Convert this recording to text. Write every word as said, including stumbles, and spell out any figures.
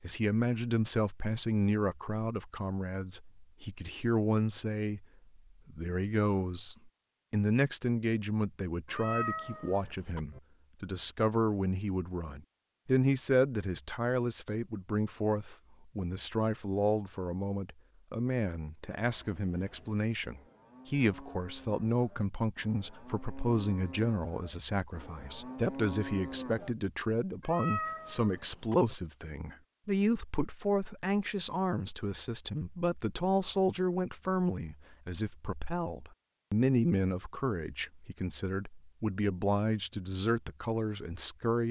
As he imagined himself passing near a crowd of comrades, he could hear one say, "There he goes." In the next engagement they would try to keep watch of him, to discover when he would run. Then he said that his tireless fate would bring forth, when the strife lulled for a moment, a man to ask of him an explanation. He, of course, felt no compunctions for proposing a general as a sacrifice, except as if he expected to tread upon some explosive thing. The youth put forth anxious arms to assist him, but the tall soldier went firmly, as if propelled. Many men of courage, he considered, would be obliged to desert the colors and scurry